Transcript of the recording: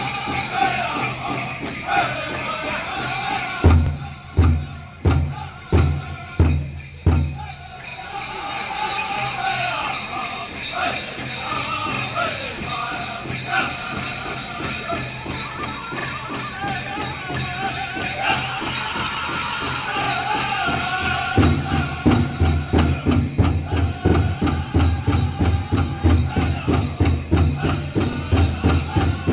(no speech)